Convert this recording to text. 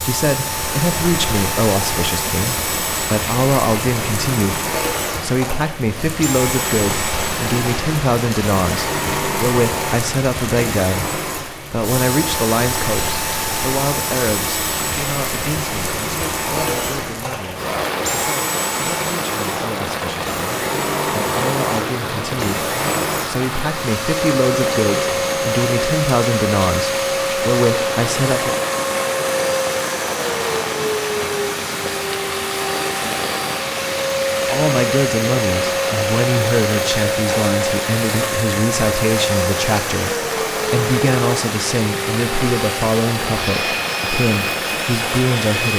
He said, "It hath reached me, O auspicious king, that Ala al-Din continued. So he packed me 50 loads of goods and gave me 10,000 dinars, wherewith I set out for Baghdad. But when I reached the lion's coast, the wild Arabs came out against me and took all their goods and money. It hath reached me, O auspicious king, that Ala al-Din continued. So he packed me 50 loads of goods and gave me 10,000 dinars, wherewith I set out for all my goods and monies." And when he heard her chant these lines, he ended his recitation of the chapter, and began also to sing, and repeated the following couplet of him whose boons are hidden.